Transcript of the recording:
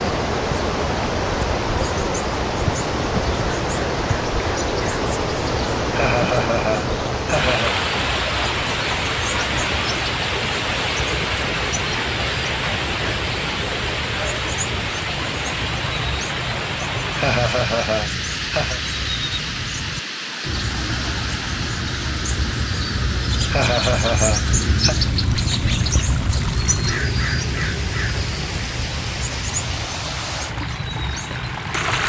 (no speech)